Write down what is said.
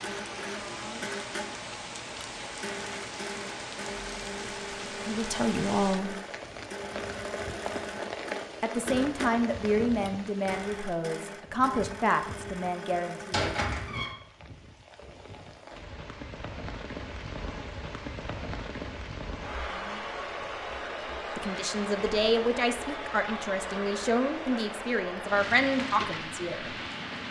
I will tell you all. At the same time that weary men demand repose, accomplished facts demand guarantee. The conditions of the day of which I speak are interestingly shown in the experience of our friend Hawkins here.